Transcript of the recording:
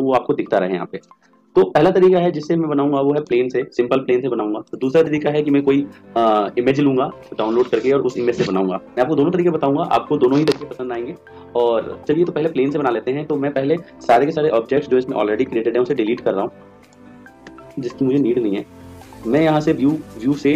वो आपको दिखता रहे यहाँ पे। तो पहला तरीका है जिससे मैं बनाऊंगा वो है प्लेन से, सिंपल प्लेन से बनाऊंगा। तो दूसरा तरीका है कि मैं कोई इमेज लूंगा डाउनलोड करके और उस इमेज से बनाऊंगा। मैं आपको दोनों तरीके बताऊंगा, आपको दोनों ही तरीके पसंद आएंगे। और चलिए तो पहले प्लेन से बना लेते हैं। तो मैं पहले सारे के सारे ऑब्जेक्ट्स जो इसमें ऑलरेडी क्रिएटेड है उसे डिलीट कर रहा हूँ, जिसकी मुझे नीड नहीं है। मैं यहाँ से व्यू से